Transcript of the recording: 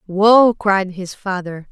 "Woe!" cried his father.